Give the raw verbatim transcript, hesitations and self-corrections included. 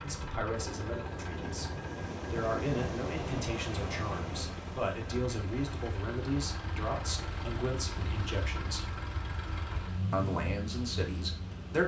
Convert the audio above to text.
This papyrus is a medical treatise. There are in it no incantations or charms, but it deals in reasonable remedies, draughts, unguents, and injections. On lands and cities, their